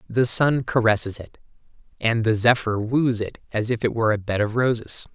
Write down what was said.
The sun caresses it, and the zephyr woos it as if it were a bed of roses.